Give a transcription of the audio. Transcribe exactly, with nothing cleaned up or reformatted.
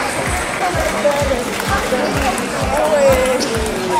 (no speech)